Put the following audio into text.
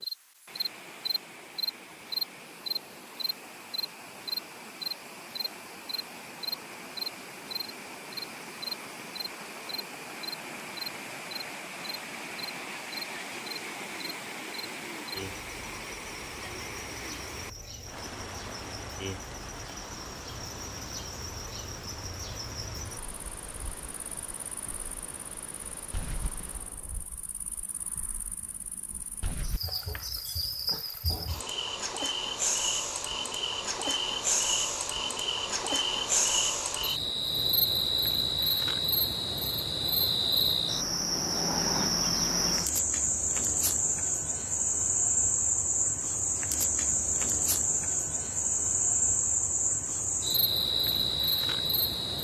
(no speech)